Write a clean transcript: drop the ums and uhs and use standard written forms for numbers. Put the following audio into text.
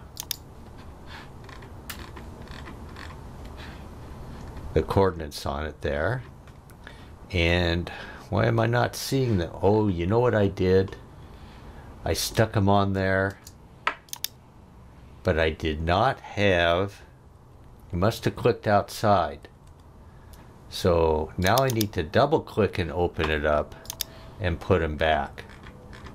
the coordinates on it there. And why am I not seeing them? Oh, you know what I did? I stuck them on there, but I did not have, you must have clicked outside. So now I need to double click and open it up and put them back.